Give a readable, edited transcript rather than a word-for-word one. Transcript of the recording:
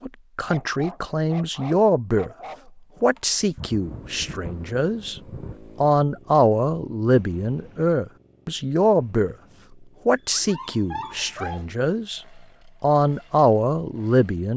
What country claims your birth? What seek you, strangers, on our Libyan earth? Your birth? What seek you, strangers, on our Libyan